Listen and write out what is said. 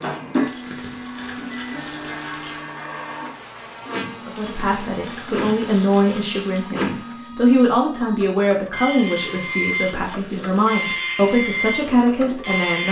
Or the prosthetic could only annoy and chagrin him, though he would all the time be aware of the color in which it received the passing through her mind. Open to such a catechist, a man